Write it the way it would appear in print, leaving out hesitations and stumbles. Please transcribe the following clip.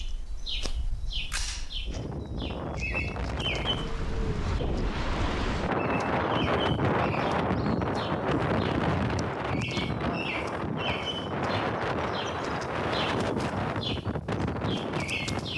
(no speech)